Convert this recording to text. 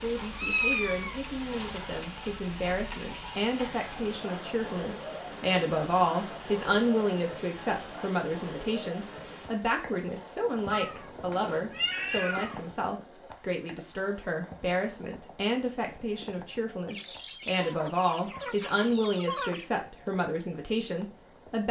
baby's behavior in taking leave of them, his embarrassment and affectation of cheerfulness, and, above all, his unwillingness to accept her mother's invitation, a backwardness so unlike a lover, so unlike himself, greatly disturbed her. Embarrassment and affectation of cheerfulness, and, above all, his unwillingness to accept her mother's invitation,